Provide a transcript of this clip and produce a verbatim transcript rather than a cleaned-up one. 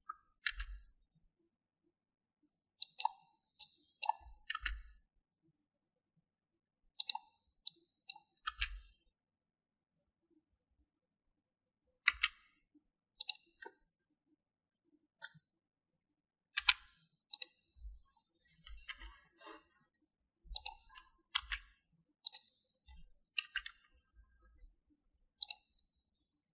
(no speech)